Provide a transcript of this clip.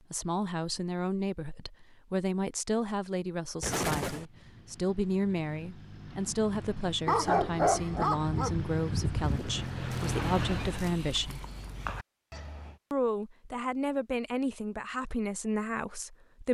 a small house in their own neighborhood, where they might still have Lady Russell's society, still be near Mary, and still have the pleasure of sometimes seeing the lawns and groves of Kellynch, was the object of her ambition. For all, there had never been anything but happiness in the house. The